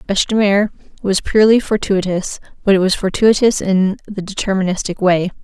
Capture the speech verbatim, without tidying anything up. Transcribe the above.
Bestemere was purely fortuitous, but it was fortuitous in the deterministic way.